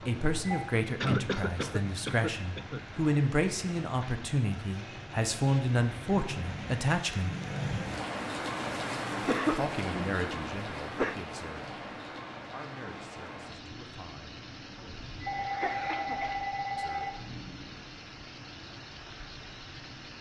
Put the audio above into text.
A person of greater enterprise than discretion, who in embracing an opportunity has formed an unfortunate attachment. Talking of marriage in general, he observed, our marriage service is too refined.